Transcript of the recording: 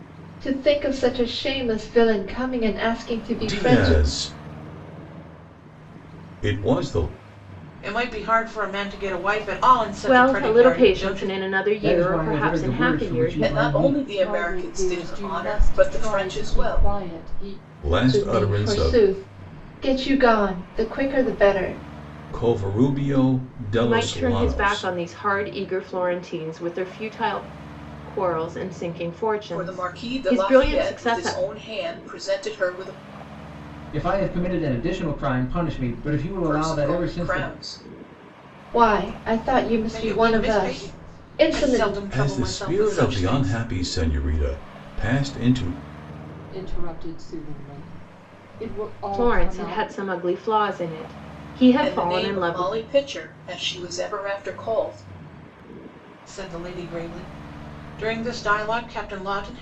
To think of such a shameless villain coming and asking to be friends with... It was, though. It might be hard for a man to get a wife at all in such a pretty a little patience, and in another year, or perhaps in half a year... And not only the Americans did him honor, but the French as well. Last utterance of... Forsooth, get you gone. The quicker the better. Covarubio de los Solanos. Might turn his back on these hard, eager Florentines with their futile quarrels and sinking fortunes. For the Marquis de Lafayette, with his own hand, presented her with a... If I have committed an additional crime, punish me, but if you will allow that ever since... Why, I thought you must be one of us. Insolent. As the spirit of the unhappy senorita passed into... Interrupted soothingly. Florence had had some ugly flaws in it. He had fallen in love with Molly Pitcher, as she was ever after called, said the lady gravely. During this dialogue, Captain Lawton